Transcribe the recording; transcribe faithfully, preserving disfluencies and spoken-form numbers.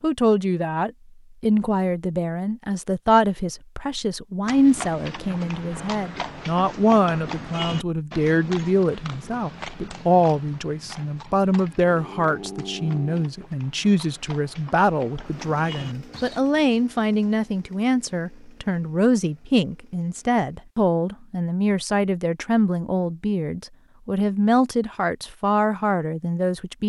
"Who told you that?" inquired the Baron, as the thought of his precious wine cellar came into his head. "Not one of the clowns would have dared reveal it himself, but all rejoice in the bottom of their hearts that she knows it and chooses to risk battle with the dragon." But Elaine, finding nothing to answer, turned rosy pink instead. Cold, and the mere sight of their trembling old beards would have melted hearts far harder than those which beat